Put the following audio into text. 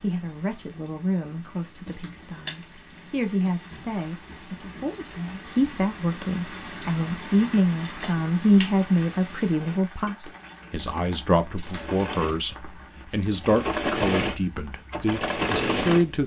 He had a wretched little room close to the pigsties. Here he had to stay, but the whole day he sat working, and when evening was come he had made a pretty little pot. His eyes dropped before hers, and his dark color deepened. It was carried to